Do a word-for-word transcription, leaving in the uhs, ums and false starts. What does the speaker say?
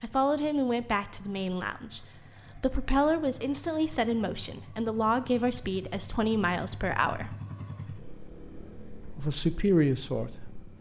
I followed him and went back to the main lounge. The propeller was instantly set in motion, and the log gave our speed as twenty miles per hour. Of a superior sort.